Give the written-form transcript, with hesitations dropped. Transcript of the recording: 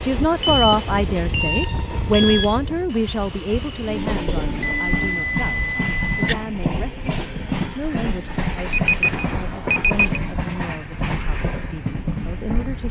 She is not far off, I dare say. When we want her, we shall be able to lay hands on her, I do not doubt. Madame may rest assured no language suffices to describe the splendor of the nails of St. Augustus these evenings, in order to